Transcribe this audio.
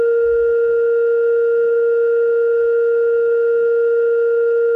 (no speech)